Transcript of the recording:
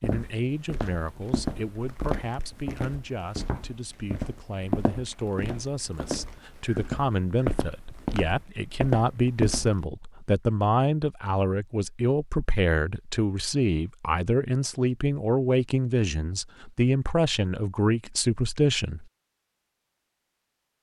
In an age of miracles, it would perhaps be unjust to dispute the claim of the historian Zosimus to the common benefit. Yet it cannot be dissembled that the mind of Alaric was ill prepared to receive, either in sleeping or waking visions, the impression of Greek superstition.